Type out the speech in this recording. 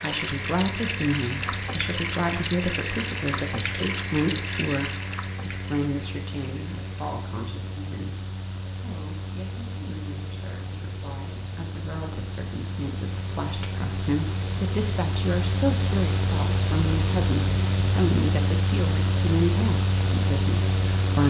I shall be glad to see him. I shall be glad to hear the particulars of his East tour," explained Mr. Channing, with all conscious eagerness. "Oh, yes, indeed, dear sir," he replied, as the relative circumstances flashed across him. "The despatch you are so curious about was from my cousin, telling me that the seal reached him intact, thank goodness, for